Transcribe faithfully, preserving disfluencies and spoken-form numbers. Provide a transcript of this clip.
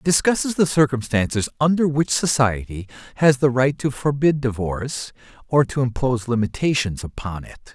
discusses the circumstances under which society has the right to forbid divorce or to impose limitations upon it.